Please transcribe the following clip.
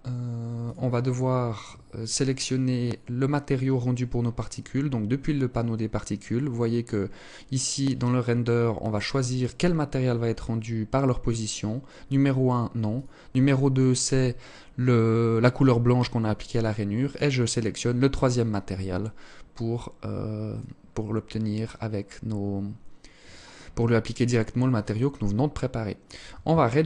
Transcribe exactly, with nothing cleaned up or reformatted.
euh, on va devoir sélectionner le matériau rendu pour nos particules. Donc depuis le panneau des particules, vous voyez que ici dans le render, on va choisir quel matériel va être rendu par leur position. Numéro un, non. Numéro deux, c'est la couleur blanche qu'on a appliquée à la rainure. Et je sélectionne le troisième matériel pour, euh, pour l'obtenir avec nos... pour lui appliquer directement le matériau que nous venons de préparer. On va